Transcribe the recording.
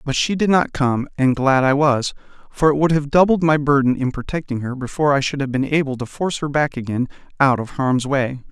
But she did not come, and glad I was, for it would have doubled my burden in protecting her before I should have been able to force her back again out of harm's way.